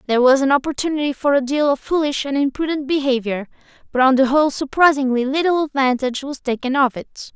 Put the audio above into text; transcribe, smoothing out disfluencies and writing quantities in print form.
There was an opportunity for a deal of foolish and imprudent behavior, but on the whole surprisingly little advantage was taken of it.